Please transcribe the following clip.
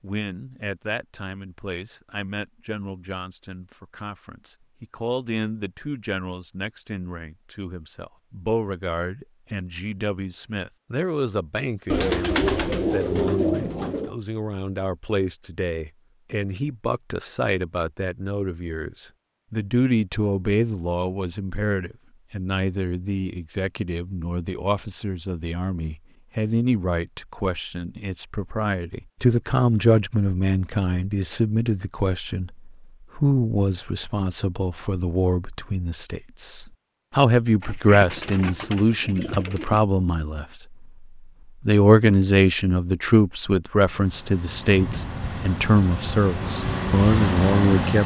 when, at that time and place, I met General Johnston for conference. He called in the two generals next in rank to himself, Beauregard and G.W. Smith. There was a banker, said Longstreet, nosing around our place today, and he bucked a sight about that note of yours. The duty to obey the law was imperative, and neither the executive nor the officers of the army had any right to question its propriety. To the calm judgment of mankind is submitted the question, who was responsible for the war between the states? How have you progressed in the solution of the problem I left? The organization of the troops with reference to the states and term of service. Warren and Longwood kept